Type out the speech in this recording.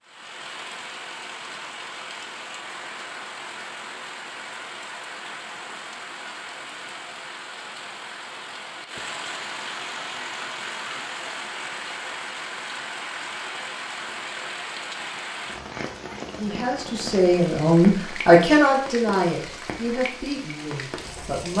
He has to say in Om, I cannot deny it. You have beaten me, but